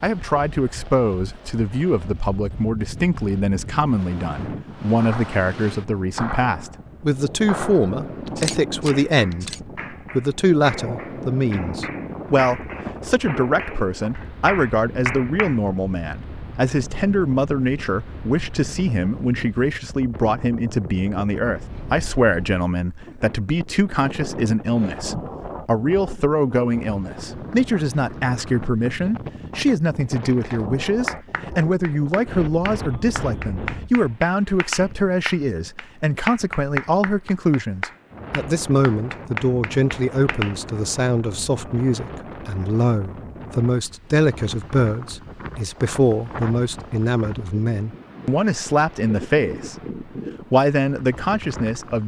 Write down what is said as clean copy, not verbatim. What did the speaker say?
I have tried to expose to the view of the public more distinctly than is commonly done, one of the characters of the recent past. With the two former, ethics were the end. With the two latter, the means. Well, such a direct person I regard as the real normal man, as his tender Mother Nature wished to see him when she graciously brought him into being on the earth. I swear, gentlemen, that to be too conscious is an illness. A real thoroughgoing illness. Nature does not ask your permission. She has nothing to do with your wishes. And whether you like her laws or dislike them, you are bound to accept her as she is, and consequently all her conclusions. At this moment, the door gently opens to the sound of soft music, and lo, the most delicate of birds is before the most enamored of men. One is slapped in the face. Why then, the consciousness of